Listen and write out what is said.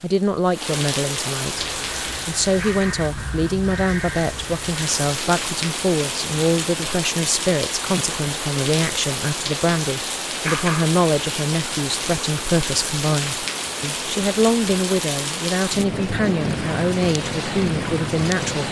I did not like your meddling tonight." And so he went off, leading Madame Babette rocking herself backwards and forwards in all the depression of spirits consequent upon the reaction after the brandy, and upon her knowledge of her nephew's threatened purpose combined. She had long been a widow, without any companion of her own age with whom it would have been natural